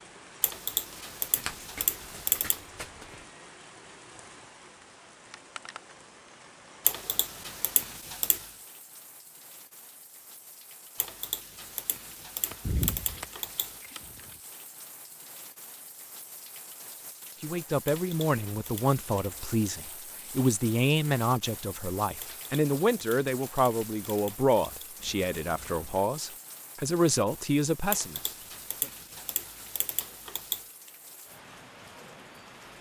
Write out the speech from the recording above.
She waked up every morning with the one thought of pleasing. It was the aim and object of her life. And in the winter, they will probably go abroad, she added after a pause. As a result, he is a pessimist.